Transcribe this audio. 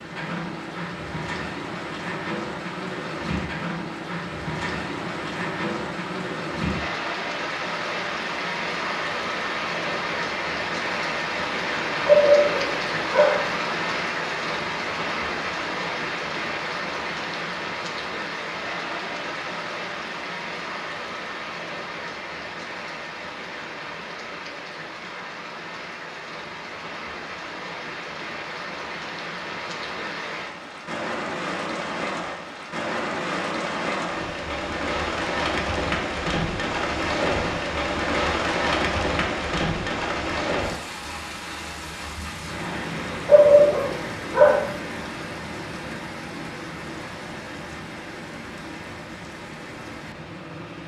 (no speech)